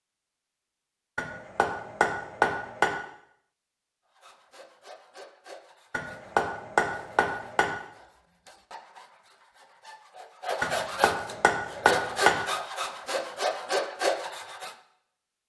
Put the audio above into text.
(no speech)